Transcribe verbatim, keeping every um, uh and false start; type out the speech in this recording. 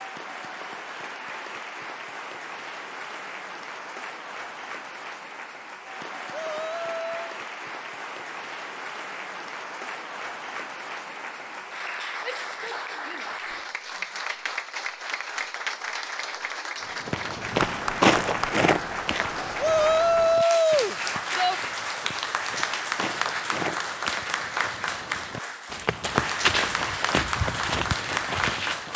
(no speech)